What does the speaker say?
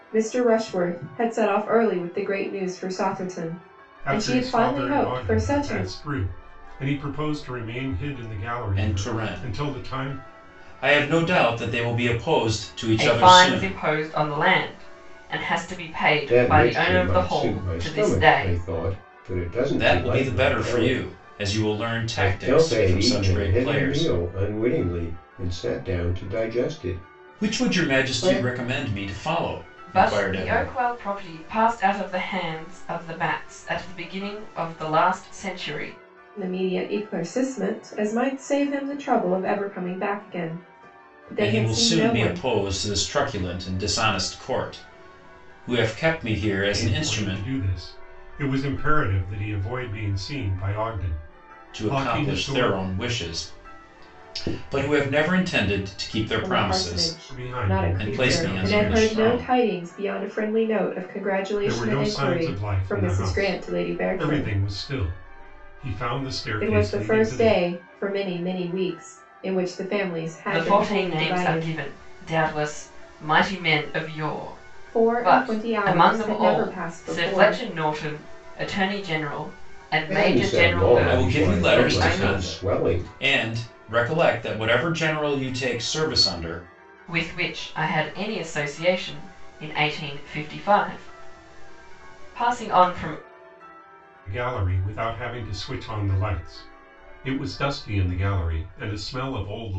Mr. Rushworth had set off early with the great news for Sotherton, and she had finally hoped for such an... and he proposed to remain hid in the gallery and Turenne until the time... I have no doubt that they will be opposed to each other soon. A fine is imposed on the land, and has to be paid by the owner of the hall to this day. That will be the better for you, as you will learn tactics from such great players. Unwittingly, and sat down to digest it. Which would your Majesty recommend me to follow? But the Oakwell property passed out of the hands of the Bats at the beginning of the last century. An immediate eclaircissement, as might save them the trouble of ever coming back again. And he will soon be opposed to this truculent and dishonest court, who have kept me here as an instrument to do this. It was imperative that he avoid being seen by Ogden, to accomplish their own wishes, but who have never intended to keep their promises and place me on the British throne. And heard no tidings beyond a friendly note of congratulation and inquiry from Mrs. Grant to Lady Bertram. Everything was still. He found the staircase. It was the first day for many, many weeks in which the families had been divided. The 14 names are given, doubtless mighty men of yore. 24 hours among them all, Sir Fletcher Norton, Attorney General, and Major General. I will give you letters to hand, and recollect that whatever general you take service under, with which I had any association in 1855, passing on from the gallery without having to switch on the lights. It was dusty in the gallery, and a smell of old